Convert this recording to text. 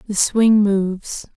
The swing moves.